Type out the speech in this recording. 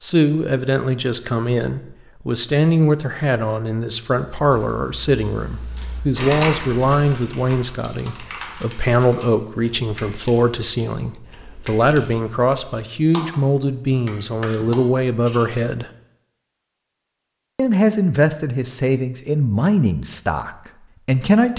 Sue, evidently just come in, was standing with her hat on in this front parlor or sitting room, whose walls were lined with wainscoting of paneled oak reaching from floor to ceiling, the latter being crossed by huge molded beams only a little way above her head. "And has invested his savings in mining stock. And can I